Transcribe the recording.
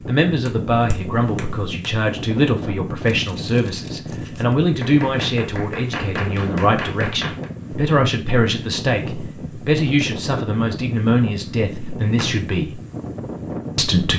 The members of the bar here grumble because you charge too little for your professional services, and I'm willing to do my share toward educating you in the right direction. Better I should perish at the stake. Better you should suffer the most ignominious death than this should be.